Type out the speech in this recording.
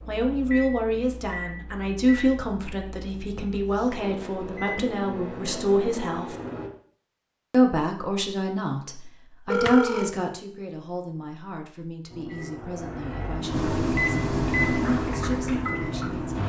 My only real worry is Dan, and I do feel confident that if he can be well cared for, the mountain air will restore his health. Go back, or should I not? I doubt he has got too great a hold in my heart for me to be easy presently if I should refuse. It's gypsy information means